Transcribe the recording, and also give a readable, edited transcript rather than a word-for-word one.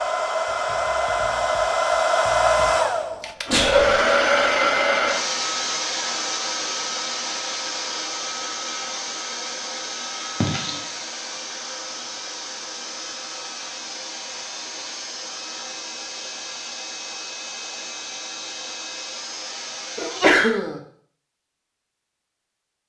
(no speech)